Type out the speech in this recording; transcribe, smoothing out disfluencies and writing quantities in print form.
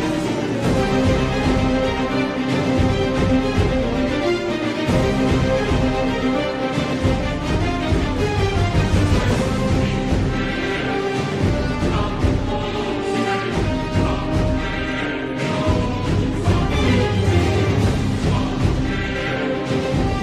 (no speech)